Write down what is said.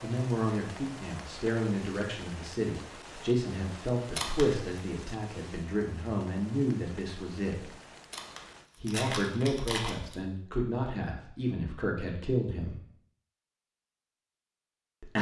The men were on their feet now, staring in the direction of the city. Jason had felt the twist as the attack had been driven home and knew that this was it. He offered no protest and could not have, even if Kirk had killed him.